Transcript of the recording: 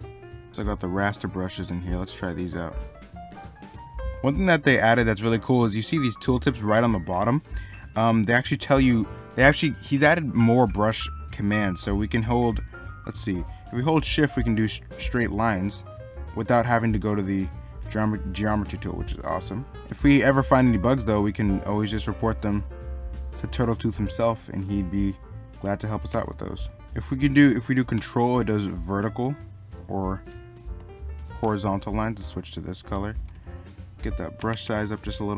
So I got the raster brushes in here. Let's try these out. One thing that they added that's really cool is you see these tooltips right on the bottom. They actually tell you, he's added more brush commands. So we can hold, let's see, if we hold shift, we can do straight lines without having to go to the geometry tool, which is awesome. If we ever find any bugs though, we can always just report them to Turtletooth himself and he'd be glad to help us out with those. If we do control, it does vertical or horizontal lines. Let's switch to this color. Get that brush size up just a little